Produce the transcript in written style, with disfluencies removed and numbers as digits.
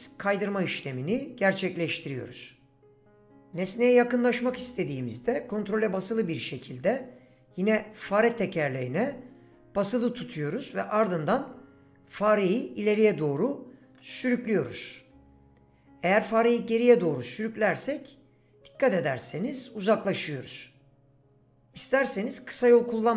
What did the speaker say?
kaydırma işlemini gerçekleştiriyoruz. Nesneye yakınlaşmak istediğimizde kontrole basılı bir şekilde yine fare tekerleğine basılı tutuyoruz ve ardından fareyi ileriye doğru sürüklüyoruz. Eğer fareyi geriye doğru sürüklersek dikkat ederseniz uzaklaşıyoruz. İsterseniz kısa yol kullanmayın.